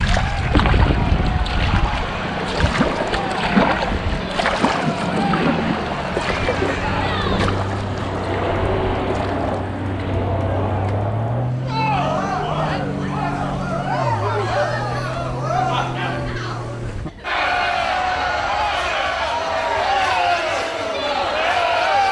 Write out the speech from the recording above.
(no speech)